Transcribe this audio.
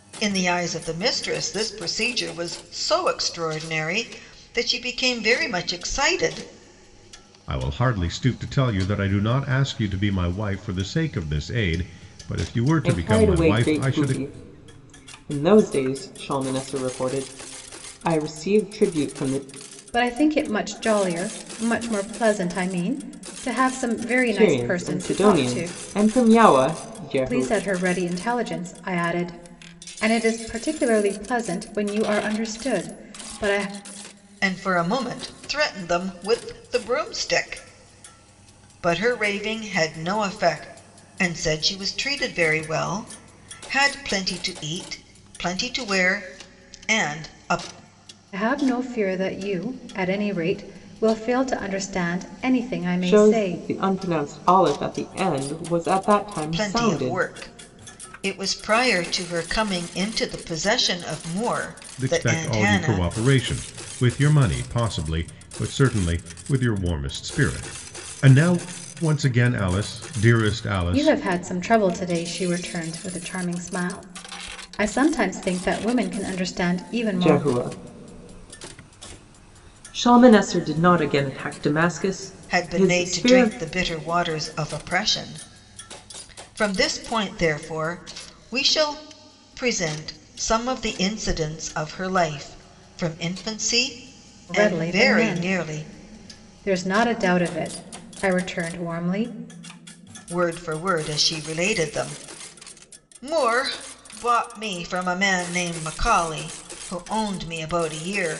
In the eyes of the mistress this procedure was so extraordinary that she became very much excited. "I will hardly stoop to tell you that I do not ask you to be my wife for the sake of this aid, but if you were to become my wife, I should..." In those days, Shalmaneser reported, I received tribute from the... But I think it much jollier, much more pleasant, I mean, to have some very nice person to talk to. And from Yawa, Jehu. Please set her ready intelligence, I added. And it is particularly pleasant when you are understood, but I... And for a moment threatened them with the broomstick. But her raving had no effect, and said she was treated very well, had plenty to eat, plenty to wear, and a... I have no fear that you, at any rate, will fail to understand anything I may say. The unpronounced olive at the end was at that time plenty sounded. Of work. It was prior to her coming into the possession of Moore that Aunt Hannah... Expect all your cooperation, with your money, possibly, but certainly with your warmest spirit. And now, once again, Alice, dearest Alice... You have had some trouble today, she returned with a charming smile. I sometimes think that women can understand even more... Jehu. Shalmaneser did not again attack Damascus. Had been made to drink the bitter waters of oppression. From this point, therefore, we shall present some of the incidents of her life, from infancy and very nearly. There's not a doubt of it, I returned warmly, word for word as she related them. Moore bought me from a man named Macaulay, who owned me about a year.